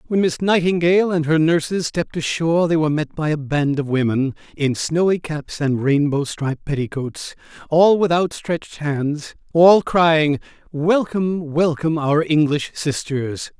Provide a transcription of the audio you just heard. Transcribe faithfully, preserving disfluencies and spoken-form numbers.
When Miss Nightingale and her nurses stepped ashore, they were met by a band of women in snowy caps and rainbow-striped petticoats, all with outstretched hands, all crying, "Welcome, welcome, our English sisters."